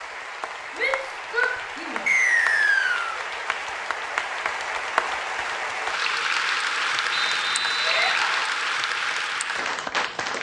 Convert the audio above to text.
(no speech)